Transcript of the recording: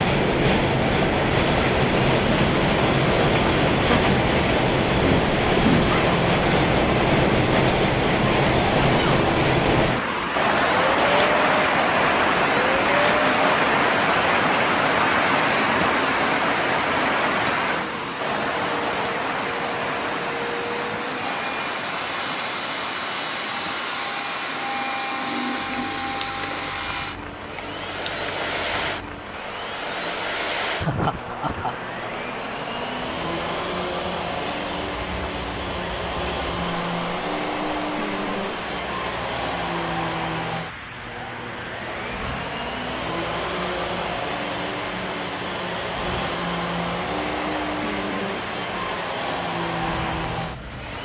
(no speech)